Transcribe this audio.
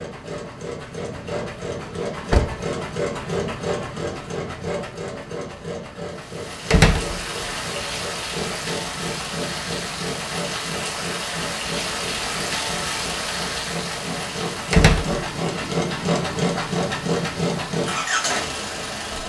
(no speech)